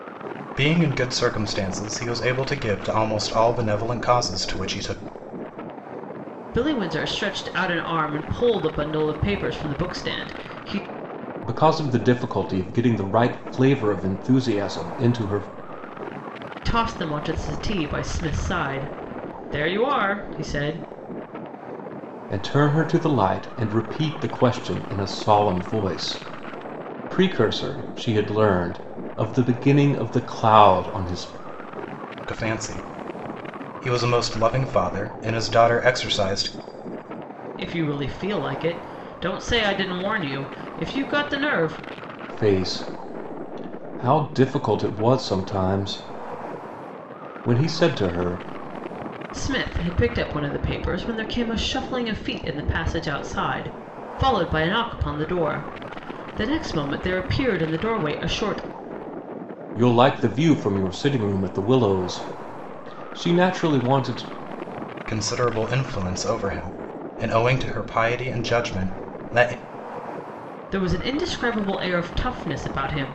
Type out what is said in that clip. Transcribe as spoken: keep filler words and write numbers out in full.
Being in good circumstances, he was able to give to almost all benevolent causes to which he took. Billy Windsor stretched out an arm and pulled a bundle of papers from the bookstand. He... Because of the difficulty of getting the right flavor of enthusiasm into her... tossed them onto the settee by Smith's side. "There you are," he said. And turn her to the light and repeat the question in a solemn voice. Precursor, she had learned, of the beginning of the cloud on his to fancy. He was a most loving father, and his daughter exercised. If you really feel like it, don't say I didn't warn you. If you've got the nerve. Face. How difficult it was sometimes. When he said to her, Smith had picked up one of the papers when there came a shuffling of feet in the passage outside, followed by a knock upon the door. The next moment there appeared in the doorway a short... You'll like the view from your sitting room at the Willows. She naturally wanted considerable influence over him, and owing to her piety and judgment, that... There was an indescribable air of toughness about him,